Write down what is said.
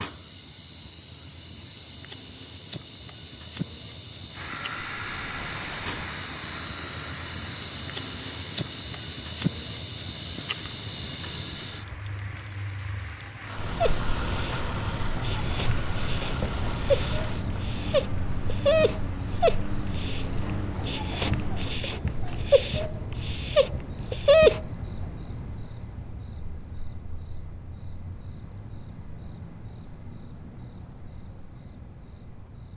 (no speech)